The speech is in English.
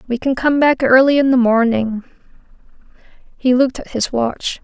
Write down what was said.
We can come back early in the morning." He looked at his watch.